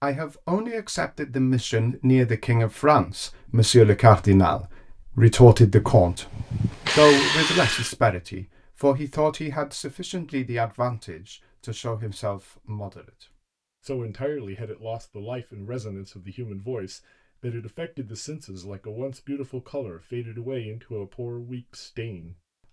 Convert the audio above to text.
I have only accepted the mission near the King of France, Monsieur le Cardinal, retorted the Comte, though with less asperity, for he thought he had sufficiently the advantage to show himself moderate. So entirely had it lost the life and resonance of the human voice that it affected the senses like a once beautiful color faded away into a poor weak stain.